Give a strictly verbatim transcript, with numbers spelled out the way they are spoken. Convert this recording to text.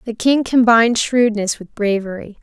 The king combined shrewdness with bravery.